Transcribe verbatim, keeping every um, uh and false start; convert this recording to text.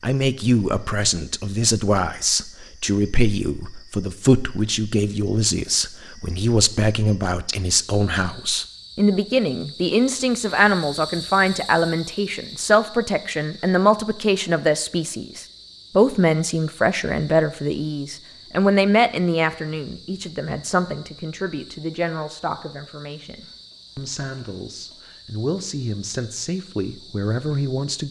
I make you a present of this advice, to repay you for the food which you gave Ulysses when he was begging about in his own house. In the beginning, the instincts of animals are confined to alimentation, self-protection, and the multiplication of their species. Both men seemed fresher and better for the ease, and when they met in the afternoon, each of them had something to contribute to the general stock of information. Sandals, and we'll see him sent safely wherever he wants to go.